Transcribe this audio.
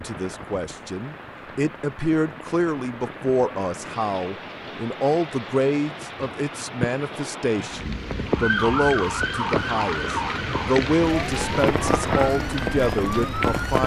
to this question, it appeared clearly before us how, in all the grades of its manifestation, from the lowest to the highest, the will dispenses altogether with a